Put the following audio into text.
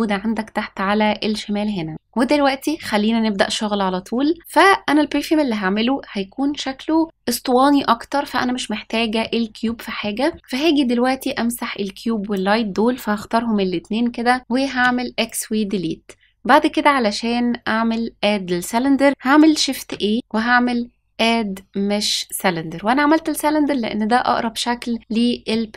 موجودة عندك تحت على الشمال هنا. ودلوقتي خلينا نبدأ شغل على طول. فأنا البرفيوم اللي هعمله هيكون شكله اسطواني أكتر، فأنا مش محتاجة الكيوب في حاجة، فهاجي دلوقتي أمسح الكيوب واللايت دول، فهختارهم الاتنين كده وهعمل اكس وديليت. بعد كده علشان أعمل اد للسلندر هعمل شيفت A وهعمل اد مش سلندر، وانا عملت السلندر لان ده اقرب شكل للبرفيوم